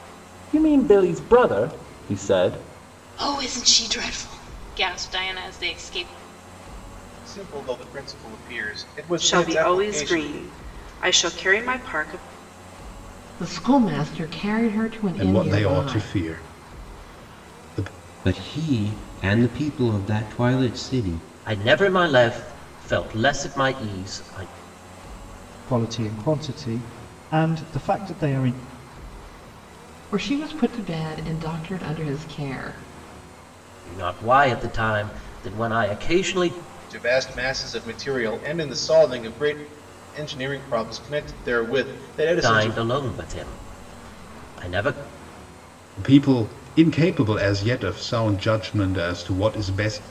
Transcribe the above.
You mean Billy's brother? He said. Oh, isn't she dreadful? Gasped Diana as they escaped. Simple though the principle appears, it was shall be always green. I shall carry my park. The schoolmaster carried her to an inn. And what they ought to fear. But he and the people of that twilight city. I never in my life felt less at my ease. Quality and quantity, and the fact that they are in. Where she was put to bed and doctored under his care. Not why at the time, that when I occasionally. To vast masses of material and in the solving of great engineering problems connected therewith, that Edison dined alone with him. I never. People incapable as yet of sound judgment as to what is best